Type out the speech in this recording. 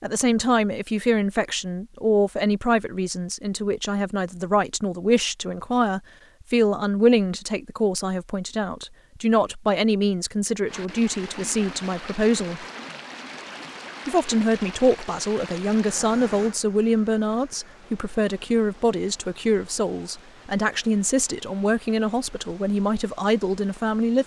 At the same time, if you fear infection, or for any private reasons into which I have neither the right nor the wish to inquire, feel unwilling to take the course I have pointed out, do not by any means consider it your duty to accede to my proposal. You've often heard me talk, Basil, of a younger son of old Sir William Bernard's, who preferred a cure of bodies to a cure of souls, and actually insisted on working in a hospital when he might have idled in a family living.